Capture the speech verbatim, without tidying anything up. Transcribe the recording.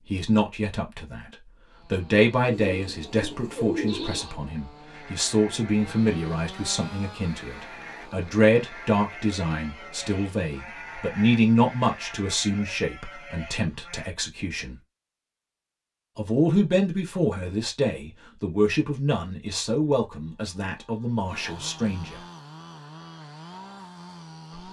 He is not yet up to that, though day by day as his desperate fortunes press upon him, his thoughts are being familiarised with something akin to it, a dread, dark design, still vague, but needing not much to assume shape and tempt to execution. Of all who bend before her this day, the worship of none is so welcome as that of the martial stranger.